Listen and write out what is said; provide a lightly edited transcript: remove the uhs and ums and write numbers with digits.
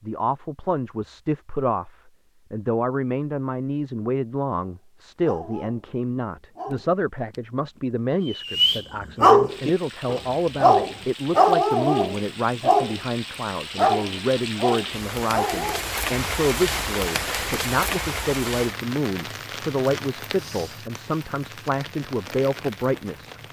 The awful plunge was stiff put off, and though I remained on my knees and waited long, still the end came not. "This other package must be the manuscript," said Oxenden, "and it'll tell all about it. It looks like the moon when it rises from behind clouds and glows red and lurid from the horizon. And so this glowed, but not with the steady light of the moon, for the light was fitful and sometimes flashed into a baleful brightness.